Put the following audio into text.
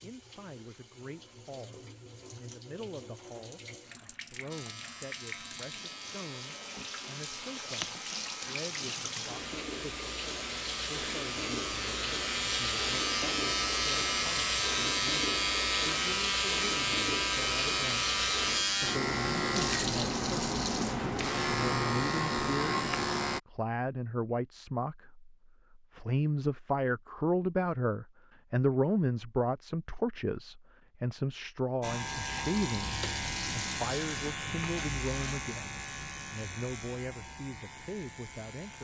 Inside was a great hall. In the middle of the hall, throne set with precious stones, and a sofa spread with the chocolate cookies. They started eating clad in her white smock. Flames of fire curled about her, and the Romans brought some torches and some straw and some shavings, and fires were kindled in Rome again. And as no boy ever sees a cave without entering,